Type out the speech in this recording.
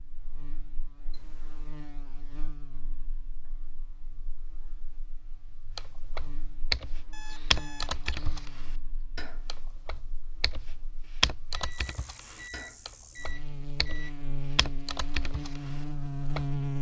(no speech)